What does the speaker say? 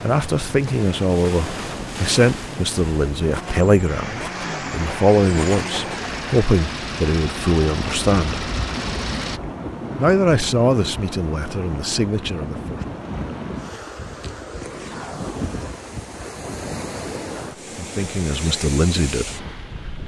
And after thinking this all over, I sent Mr. Lindsay a telegram in the following words, hoping that he would fully understand. Now that I saw this meeting letter and the signature of the first, thinking as Mr. Lindsay did,